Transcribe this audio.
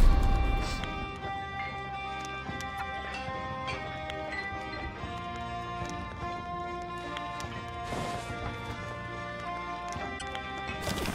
(no speech)